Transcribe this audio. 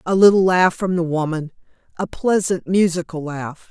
A little laugh from the woman, a pleasant musical laugh.